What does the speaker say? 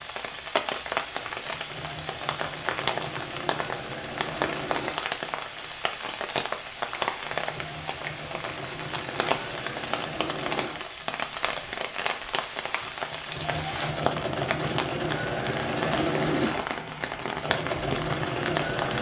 (no speech)